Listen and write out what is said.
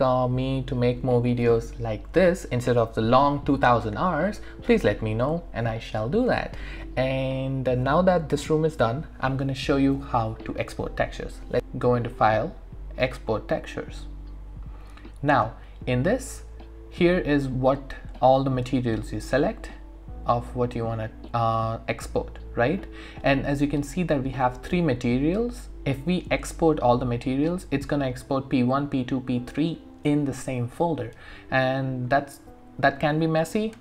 me to make more videos like this instead of the long 2000 hours, please let me know and I shall do that. And now that this room is done, I'm going to show you how to export textures. Let's go into File, Export Textures. Now in this, here is what all the materials you select of what you want to export, right? And as you can see that we have 3 materials. If we export all the materials, it's going to export P1, P2, P3 in the same folder, and that can be messy.